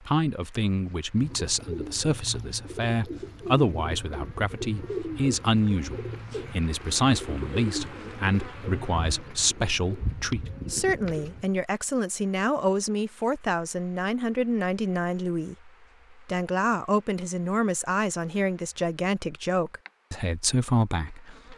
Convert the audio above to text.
kind of thing which meets us under the surface of this affair, otherwise without gravity, is unusual, in this precise form at least, and requires special treatment. Certainly, and your Excellency now owes me 4,999 louis. Danglars opened his enormous eyes on hearing this gigantic joke. His head so far back